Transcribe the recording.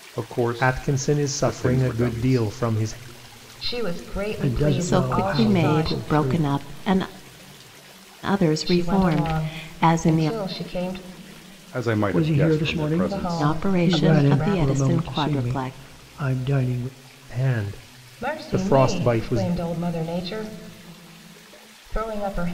Of course, Atkinson is suffering a good deal from his... She was greatly pleased. So quickly made, broken up, and others reformed, as in the... As I might have guessed this morning? The operation of the Edison quadruplex. I'm dining with hand. The frostbite was... Old Mother Nature, throwing up her